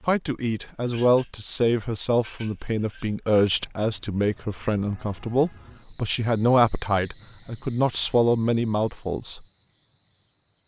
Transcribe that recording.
tried to eat as well to save herself from the pain of being urged as to make her friend uncomfortable, but she had no appetite and could not swallow many mouthfuls.